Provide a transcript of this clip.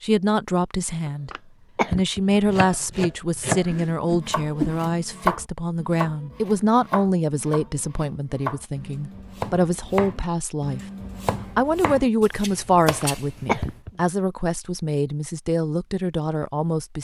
She had not dropped his hand, and as she made her last speech was sitting in her old chair with her eyes fixed upon the ground. It was not only of his late disappointment that he was thinking, but of his whole past life. "I wonder whether you would come as far as that with me." As the request was made, Mrs. Dale looked at her daughter almost